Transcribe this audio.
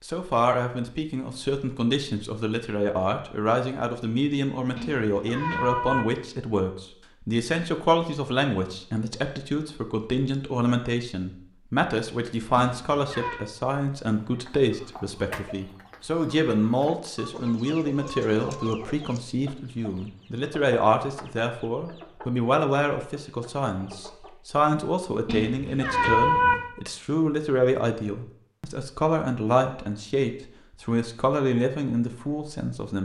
So far I have been speaking of certain conditions of the literary art arising out of the medium or material in or upon which it works. The essential qualities of language and its aptitude for contingent ornamentation. Matters which define scholarship as science and good taste, respectively. So Gibbon molds this unwieldy material to a preconceived view. The literary artist, therefore, will be well aware of physical science. Science also attaining, in its turn, its true literary ideal. As color and light and shade through his scholarly living in the full sense of them.